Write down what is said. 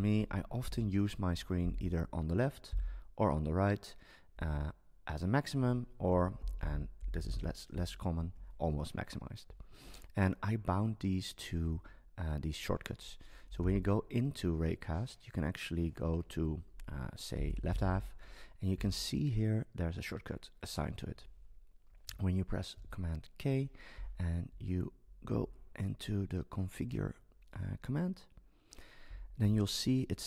Me, I often use my screen either on the left or on the right as a maximum, or, and this is less common, almost maximized. And I bound these to these shortcuts. So when you go into Raycast, you can actually go to say left half, and you can see here there's a shortcut assigned to it. When you press Command K and you go into the configure command, then you'll see it